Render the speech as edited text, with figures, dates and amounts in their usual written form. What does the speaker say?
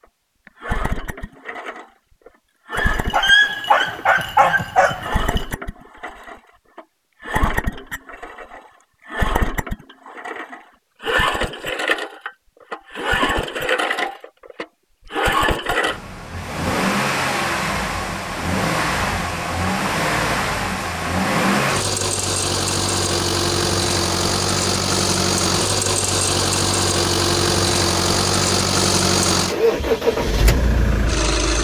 (no speech)